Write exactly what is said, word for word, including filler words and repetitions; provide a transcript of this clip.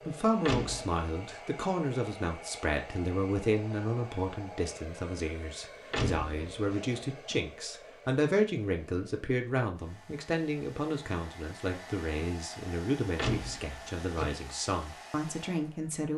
When Farmer Oak smiled, the corners of his mouth spread till they were within an unimportant distance of his ears. His eyes were reduced to chinks, and diverging wrinkles appeared round them, extending upon his countenance like the rays in a rudimentary sketch of the rising sun. "Wants a drink," and said